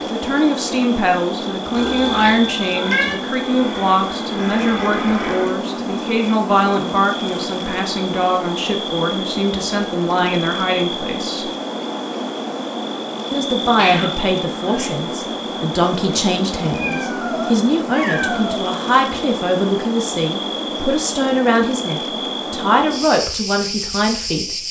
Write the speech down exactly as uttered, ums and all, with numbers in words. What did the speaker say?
The turning of steam paddles, to the clinking of iron chain, to the creaking of blocks, to the measured working of oars, to the occasional violent barking of some passing dog on shipboard who seemed to scent them lying in their hiding-place. As the buyer had paid the four cents, the donkey changed hands. His new owner took him to a high cliff overlooking the sea, put a stone around his neck, tied a rope to one of his hind feet,